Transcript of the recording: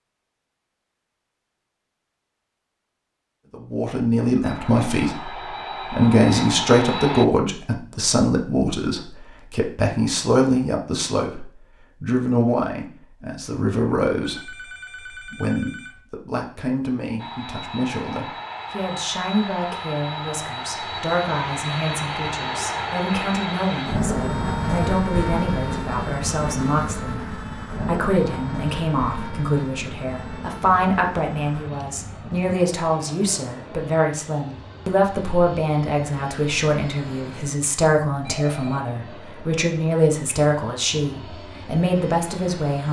The water nearly lapped my feet, and gazing straight up the gorge at the sunlit waters, kept backing slowly up the slope, driven away as the river rose. When the black came to me and touched my shoulder. He had shiny black hair and whiskers, dark eyes and handsome features. I've encountered no one, he said, and I don't believe anybody's about but ourselves and Locksley. I quitted him and came off, concluded Richard Hare. A fine, upright man he was, nearly as tall as you, sir, but very slim. He left the poor band exiled to a short interview with his hysterical and tearful mother, Richard nearly as hysterical as she, and made the best of his way home.